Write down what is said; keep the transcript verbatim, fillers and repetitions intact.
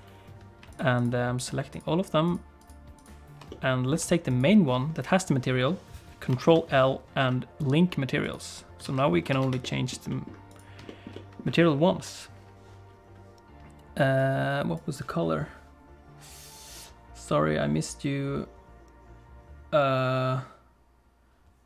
And uh, I'm selecting all of them. And let's take the main one that has the material, Control L and link materials. So now we can only change the material once. Uh, what was the color? Sorry, I missed you. Uh,